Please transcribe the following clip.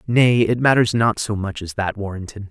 Nay, it matters not so much as that, Warrenton.